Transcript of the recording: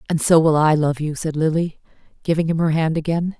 "And so will I love you," said Lily, giving him her hand again.